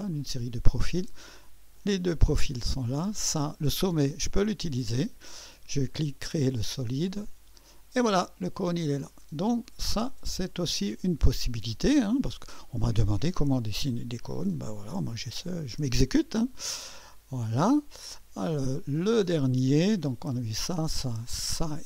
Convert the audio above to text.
d'une série de profils. Les deux profils sont là. Ça, le sommet, je peux l'utiliser. Je clique créer le solide. Et voilà, le cône il est là. Donc ça, c'est aussi une possibilité, hein, parce qu'on m'a demandé comment dessiner des cônes. Ben voilà, moi je m'exécute. Hein. Voilà. Alors, le dernier, donc on a vu ça, ça, ça